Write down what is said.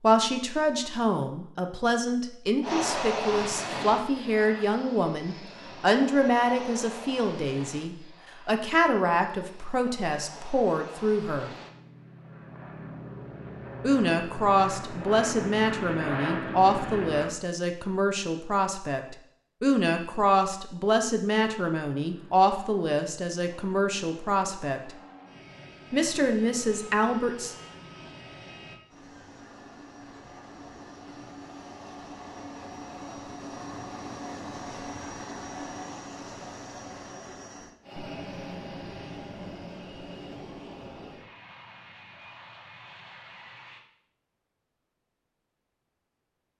While she trudged home, a pleasant, inconspicuous, fluffy-haired young woman, undramatic as a field daisy, a cataract of protest poured through her. Una crossed Blessed Matrimony off the list as a commercial prospect. Una crossed Blessed Matrimony off the list as a commercial prospect. Mr. and Mrs. Alberts.